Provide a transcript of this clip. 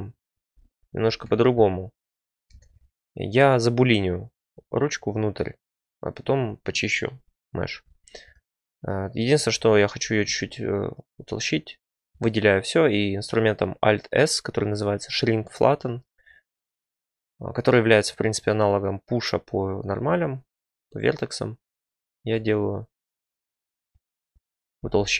немножко по-другому. Я забулиню ручку внутрь, а потом почищу меш. Единственное, что я хочу ее чуть-чуть утолщить. Выделяю все и инструментом Alt-S, который называется Shrink Flatten, который является, в принципе, аналогом пуша по нормалям, по вертексам, я делаю утолщение.